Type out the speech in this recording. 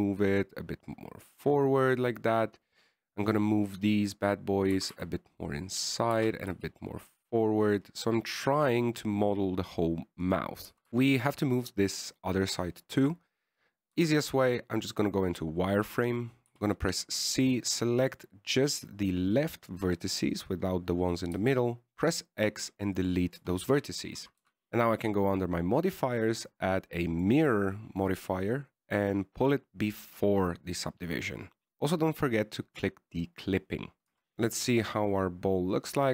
move it a bit more forward like that. I'm going to move these bad boys a bit more inside and a bit more forward. So I'm trying to model the whole mouth. We have to move this other side too. Easiest way, I'm just going to go into wireframe. I'm going to press C, select just the left vertices without the ones in the middle. Press X and delete those vertices. And now I can go under my modifiers, add a mirror modifier and pull it before the subdivision. Also, don't forget to click the clipping. Let's see how our bowl looks like.